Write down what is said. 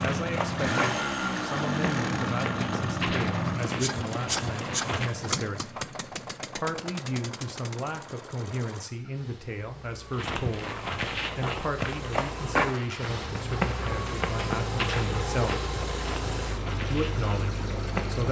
As I expected, some of them were divided into 2 tables as written last night, if necessary, partly due to some lack of coherency in the tale as first told, and partly a reconsideration of the circumstances by Atkinson himself, who acknowledged, so